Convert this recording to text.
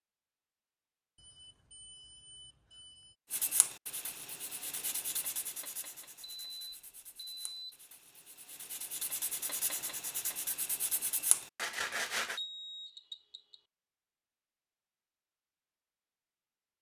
(no speech)